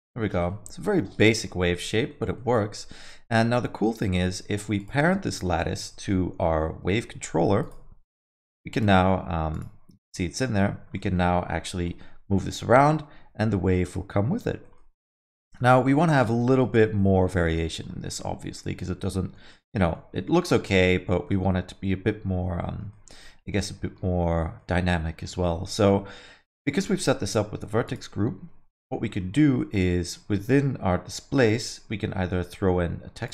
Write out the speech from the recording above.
There we go. It's a very basic wave shape, but it works. And now the cool thing is, if we parent this lattice to our wave controller, we can now see it's in there. We can now actually move this around and the wave will come with it. Now we want to have a little bit more variation in this, obviously, because it doesn't, you know, it looks okay, but we want it to be a bit more, I guess a bit more dynamic as well. So because we've set this up with the vertex group, what we could do is within our displace, we can either throw in a text